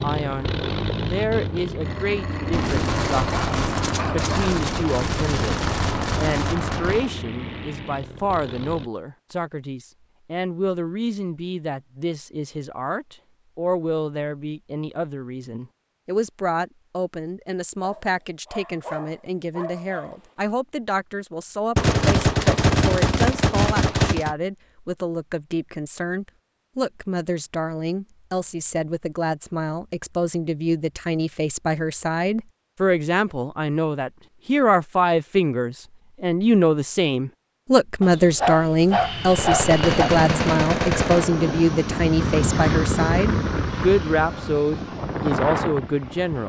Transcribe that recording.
Ion, there is a great difference, between the two alternatives, and inspiration is by far the nobler. Socrates: And will the reason be that this is his art, or will there be any other reason? It was brought, opened, and a small package taken from it and given to Harold. I hope the doctors will sew up the place quick, for it does fall out, she added, with a look of deep concern. Look, mother's darling, Elsie said with a glad smile, exposing to view the tiny face by her side. For example, I know that here are 5 fingers, and you know the same. Look, mother's darling, Elsie said with a glad smile, exposing to view the tiny face by her side. Good rhapsode is also a good general.